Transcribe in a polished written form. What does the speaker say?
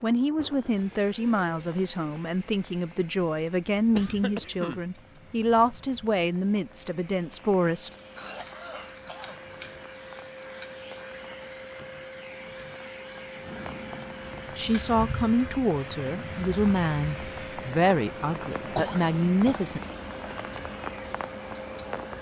When he was within 30 miles of his home, and thinking of the joy of again meeting his children, he lost his way in the midst of a dense forest. She saw coming towards her a little man, very ugly but magnificent.